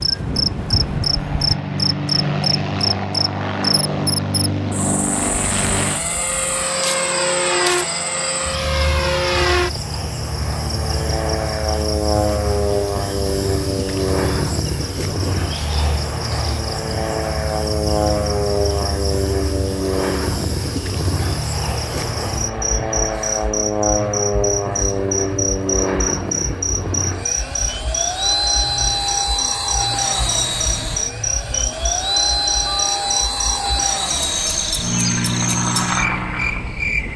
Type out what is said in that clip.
(no speech)